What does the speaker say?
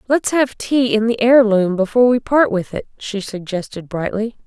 "Let's have tea in the heirloom before we part with it," she suggested brightly.